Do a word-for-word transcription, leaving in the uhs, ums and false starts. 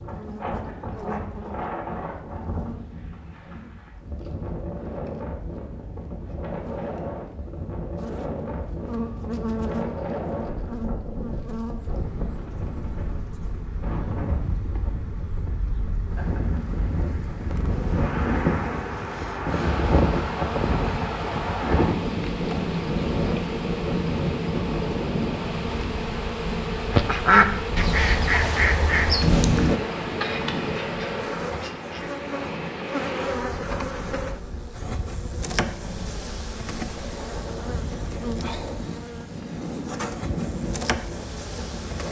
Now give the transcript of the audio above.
(no speech)